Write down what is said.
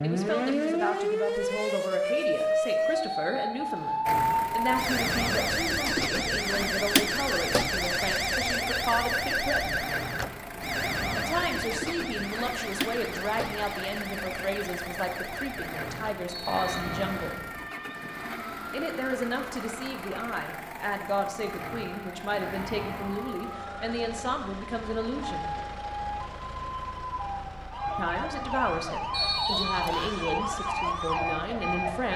It was felt that he was about to give up his hold over Acadia, St. Christopher, and Newfoundland, and that he would be that too much if England would only tolerate him and France fishing for cod at Cape Breton. At times, her sleepy and voluptuous way of dragging out the ends of her phrases was like the creeping of a tiger's paws in the jungle. In it there is enough to deceive the eye. Add God Save the Queen, which might have been taken from Lully, and the ensemble becomes an illusion. At times it devours him, as you have in England, 1649, and in France,